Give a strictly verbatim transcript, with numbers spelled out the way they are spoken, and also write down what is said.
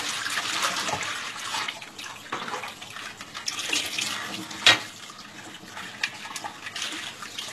(no speech)